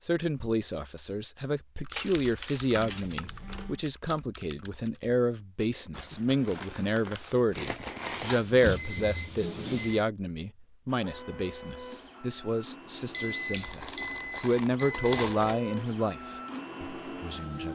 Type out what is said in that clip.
Certain police officers have a peculiar physiognomy which is complicated with an air of baseness mingled with an air of authority. Javert possessed this physiognomy minus the baseness. This was Sister Simplice, who had never told a lie in her life, resumed Javert.